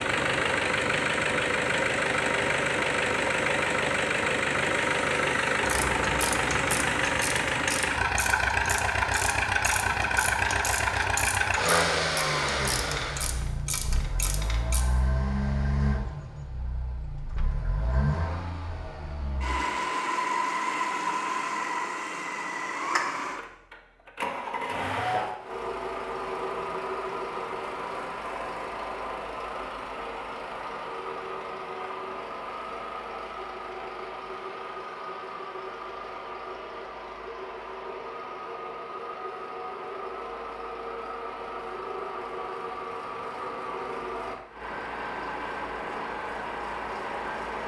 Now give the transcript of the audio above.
(no speech)